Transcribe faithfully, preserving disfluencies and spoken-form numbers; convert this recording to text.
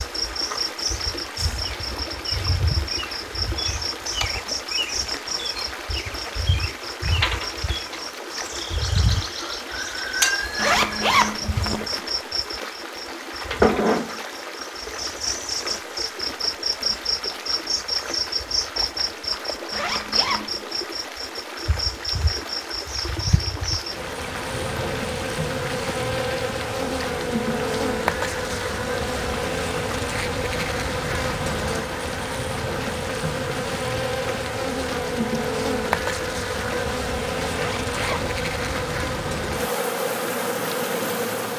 (no speech)